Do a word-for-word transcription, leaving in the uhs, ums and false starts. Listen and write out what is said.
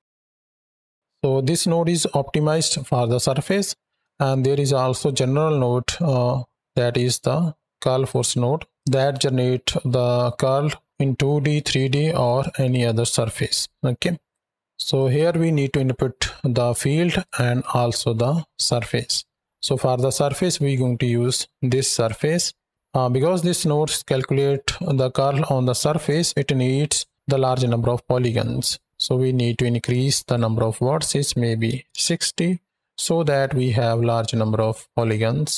So this node is optimized for the surface, and there is also general node uh, that is the curl force node that generate the curl in two D, three D or any other surface. Okay, so here we need to input the field and also the surface. So for the surface we are going to use this surface. Uh, because this node calculate the curl on the surface, it needs the large number of polygons. So we need to increase the number of vertices, maybe sixty, so that we have large number of polygons